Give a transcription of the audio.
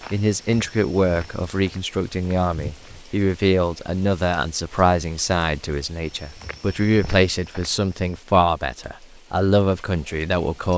In his intricate work of reconstructing the army, he revealed another and surprising side to his nature. But we replace it with something far better, a love of country that will cause